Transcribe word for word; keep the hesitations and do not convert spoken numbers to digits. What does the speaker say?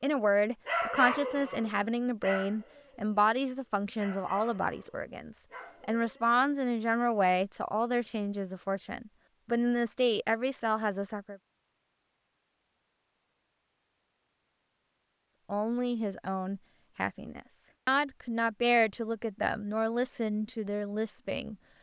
In a word, the consciousness inhabiting the brain embodies the functions of all the body's organs and responds in a general way to all their changes of fortune. But in the state, every cell has a separate only his own happiness. God could not bear to look at them, nor listen to their lisping,